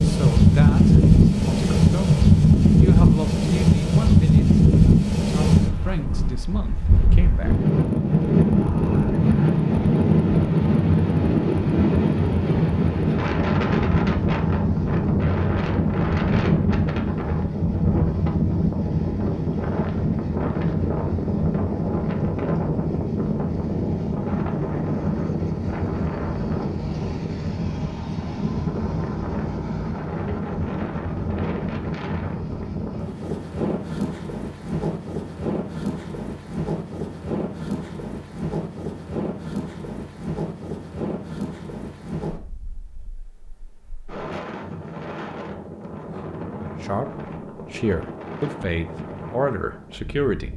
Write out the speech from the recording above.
So that you have lost nearly 1 million francs this month. Came back. Sharp, sheer, good faith, order, security.